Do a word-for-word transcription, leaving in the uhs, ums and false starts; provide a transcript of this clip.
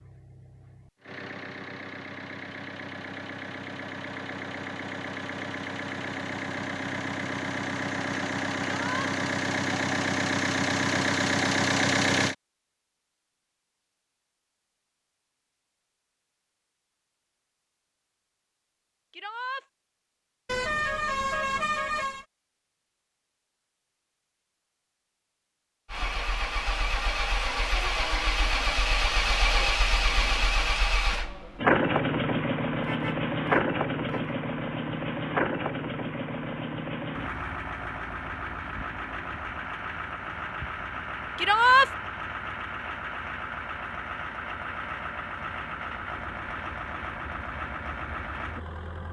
Get off! Get off!